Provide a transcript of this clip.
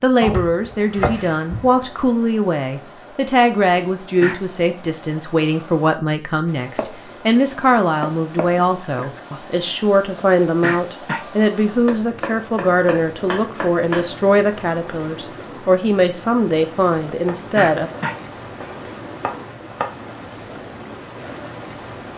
The laborers, their duty done, walked coolly away. The tag rag withdrew to a safe distance, waiting for what might come next, and Miss Carlyle moved away also. Is sure to find them out, and it behooves the careful gardener to look for and destroy the caterpillars, or he may someday find, instead of